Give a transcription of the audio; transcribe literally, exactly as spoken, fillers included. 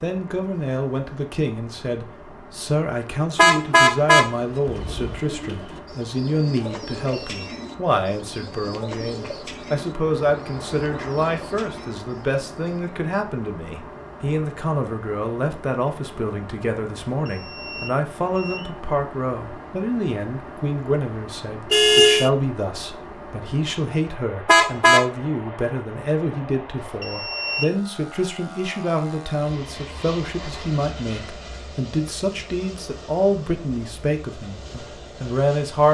Then Gouvernail went to the king and said, Sir, I counsel you to desire my lord, Sir Tristram, as in your need to help you. Why, answered Burlingame, I suppose I'd consider July first as the best thing that could happen to me. He and the Conover girl left that office building together this morning, and I followed them to Park Row. But in the end, Queen Guinevere said, It shall be thus, but he shall hate her, and love you better than ever he did before. Then Sir Tristram issued out of the town with such fellowship as he might make, and did such deeds that all Brittany spake of him, and ran his heart